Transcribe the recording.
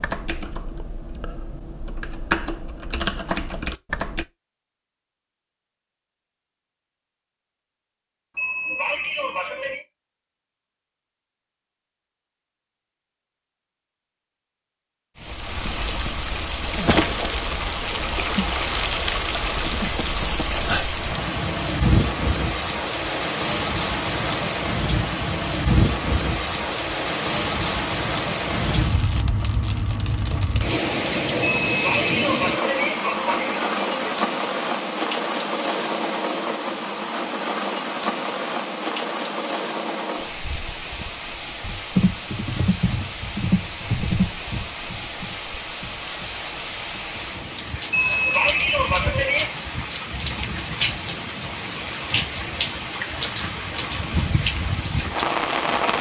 (no speech)